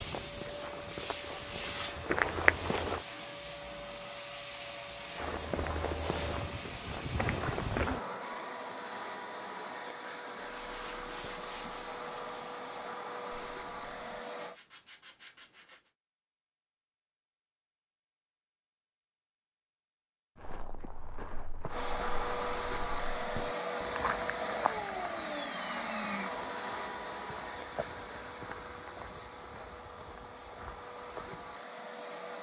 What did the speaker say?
(no speech)